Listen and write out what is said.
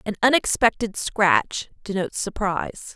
An unexpected scratch denotes surprise.